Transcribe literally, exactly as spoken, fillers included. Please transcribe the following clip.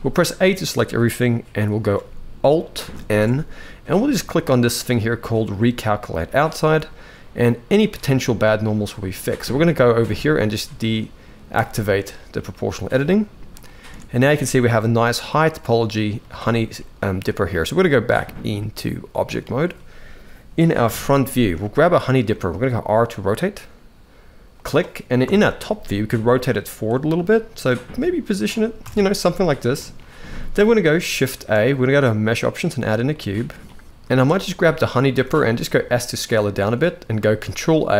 We'll press A to select everything, and we'll go Alt N, and we'll just click on this thing here called Recalculate Outside, and any potential bad normals will be fixed. So we're going to go over here and just deactivate the proportional editing. And now you can see we have a nice high topology honey um, dipper here. So we're going to go back into object mode. In our front view, we'll grab a honey dipper. We're going to go R to rotate, click, and in our top view, we could rotate it forward a little bit. So maybe position it, you know, something like this. Then we're going to go Shift A. We're going to go to Mesh Options and add in a cube. And I might just grab the honey dipper and just go S to scale it down a bit and go Control A